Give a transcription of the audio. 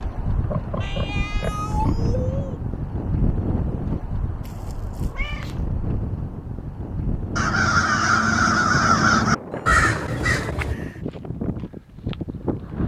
(no speech)